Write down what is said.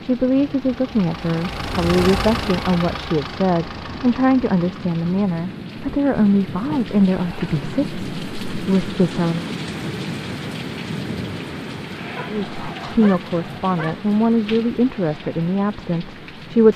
She believed he was looking at her, probably reflecting on what she had said, and trying to understand the manner. But there are only 5, and there are to be 6, whispered Salome. Female correspondent, when one is really interested in the absence, she would